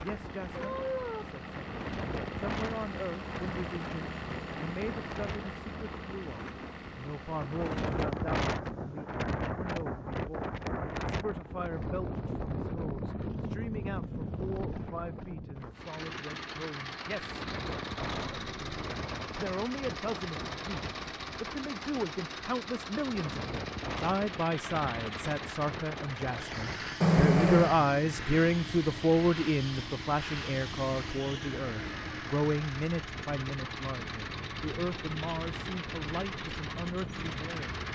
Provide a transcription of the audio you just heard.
Yes, Jasper, said Cedric. Somewhere on Earth, in this engine, we may discover the secret of Luon. No far more than 12,000 kilometers we never know before. A spurt of fire belched from his nose, streaming out for 4 or 5 feet in solid red cones. Yes, said Cedric. There are only a dozen of the creatures. What can they do against countless millions of them? Side by side sat Sarka and Jasper, their eager eyes peering through the forward in of the flashing air car toward the Earth, growing minute by minute larger. The Earth and Mars seemed alight with an unearthly glare.